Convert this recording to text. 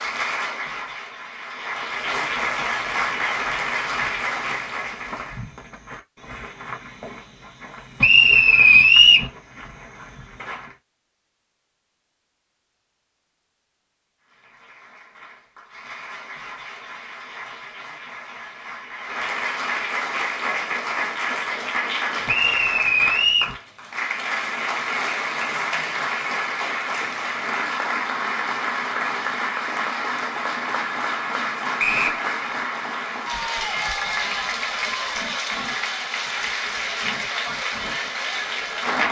(no speech)